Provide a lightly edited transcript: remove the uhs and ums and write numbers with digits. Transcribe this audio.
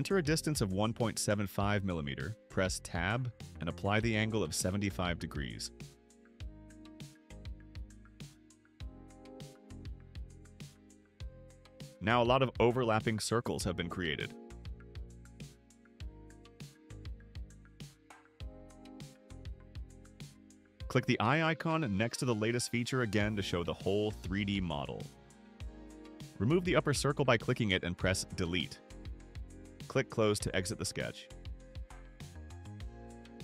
Enter a distance of 1.75 mm, press Tab, and apply the angle of 75 degrees. Now a lot of overlapping circles have been created. Click the eye icon next to the latest feature again to show the whole 3D model. Remove the upper circle by clicking it and press Delete. Click Close to exit the sketch.